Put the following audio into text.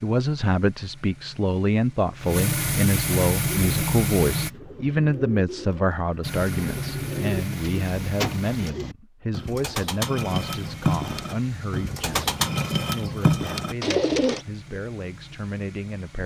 It was his habit to speak slowly and thoughtfully in his low, musical voice, even in the midst of our hottest arguments, and we had had many of them. His voice had never lost its calm, unhurried gesture. Over a faded, his bare legs terminating in a pair